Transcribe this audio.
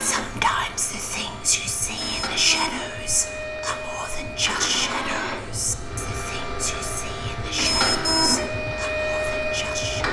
Sometimes the things you see in the shadows are more than just shadows. The things you see in the shadows